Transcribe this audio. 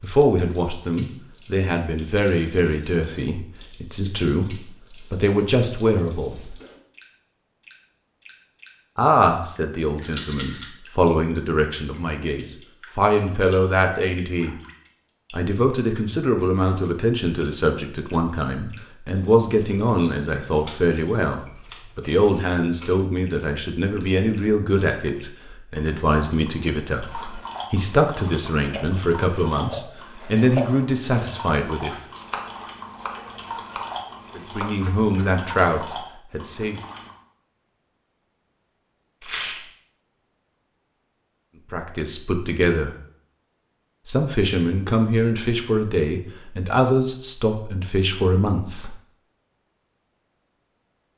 Before we had washed them, they had been very, very dirty, it is true, but they were just wearable. "Ah," said the old gentleman, following the direction of my gaze. "Fine fellow that, ain't he?" I devoted a considerable amount of attention to the subject at one time, and was getting on, as I thought, fairly well. But the old hands told me that I should never be any real good at it, and advised me to give it up. He stuck to this arrangement for a couple of months, and then he grew dissatisfied with it. But bringing home that trout had saved practice put together. Some fishermen come here and fish for a day, and others stop and fish for a month.